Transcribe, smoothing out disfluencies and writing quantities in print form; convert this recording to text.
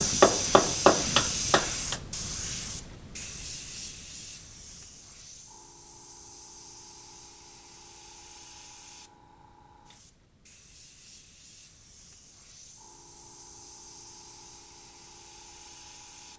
(no speech)